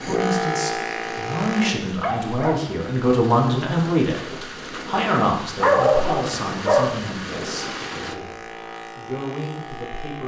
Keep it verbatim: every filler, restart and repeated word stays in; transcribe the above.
For instance, why shouldn't I dwell here and go to London every day? Higher up there are call signs and numbers. Going to the paper